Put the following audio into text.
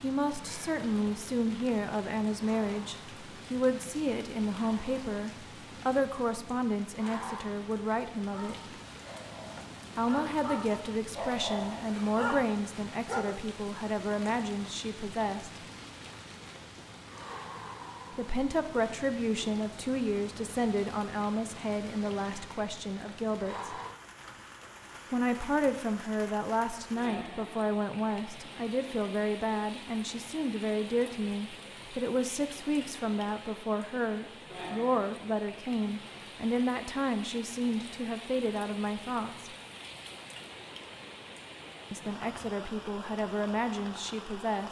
He must certainly soon hear of Anna's marriage. He would see it in the home paper. Other correspondents in Exeter would write him of it. Alma had the gift of expression and more brains than Exeter people had ever imagined she possessed. The pent-up retribution of 2 years descended on Alma's head in the last question of Gilbert's. When I parted from her that last night before I went west, I did feel very bad, and she seemed very dear to me, but it was 6 weeks from that before your letter came, and in that time she seemed to have faded out of my thoughts. Than Exeter people had ever imagined she possessed.